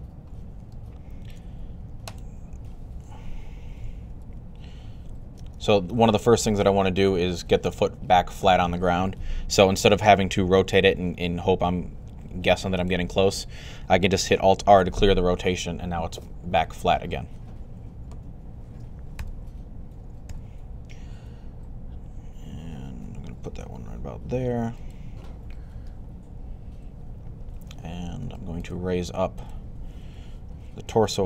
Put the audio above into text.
So one of the first things that I want to do is get the foot back flat on the ground. So instead of having to rotate it and hope I'm guessing that I'm getting close, I can just hit Alt-R to clear the rotation, and now it's back flat again. And I'm going to put that one right about there. And I'm going to raise up the torso